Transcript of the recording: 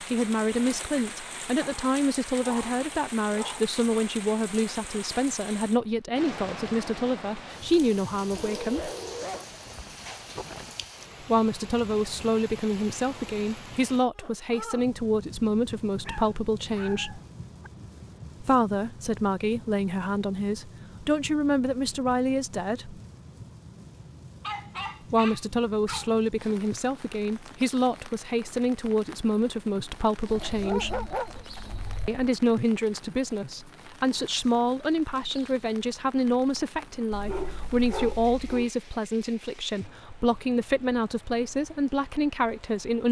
He had married a Miss Clint, and at the time Mrs. Tulliver had heard of that marriage, the summer when she wore her blue satin spencer, and had not yet any thoughts of Mr. Tulliver. She knew no harm of Wakem. While Mr. Tulliver was slowly becoming himself again, his lot was hastening towards its moment of most palpable change. "Father," said Maggie, laying her hand on his, "don't you remember that Mr. Riley is dead?" While Mr. Tulliver was slowly becoming himself again, his lot was hastening towards its moment of most palpable change, and is no hindrance to business, and such small, unimpassioned revenges have an enormous effect in life, running through all degrees of pleasant infliction, blocking the fit men out of places, and blackening characters in